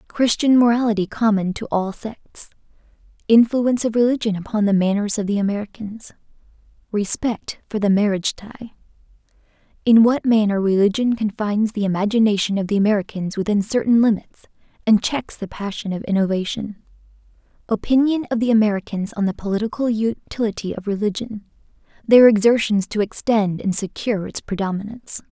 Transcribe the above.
Christian morality common to all sects. Influence of religion upon the manners of the Americans. Respect for the marriage tie. In what manner religion confines the imagination of the Americans within certain limits and checks the passion of innovation. Opinion of the Americans on the political utility of religion. Their exertions to extend and secure its predominance.